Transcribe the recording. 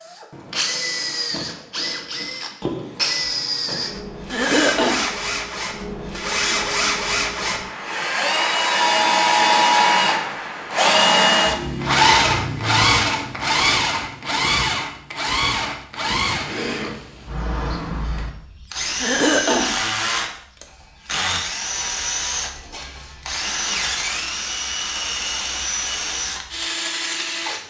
(no speech)